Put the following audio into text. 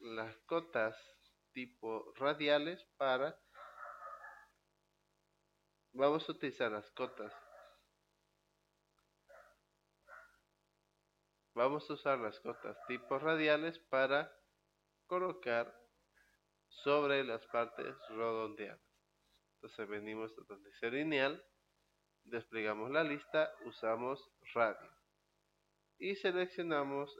las cotas tipo radiales vamos a utilizar las cotas. Vamos a usar las cotas tipo radiales para colocar sobre las partes redondeadas. Entonces venimos a donde dice lineal, desplegamos la lista, usamos radio y seleccionamos